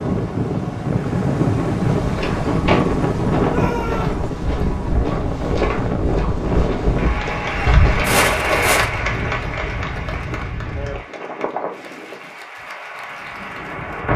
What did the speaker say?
(no speech)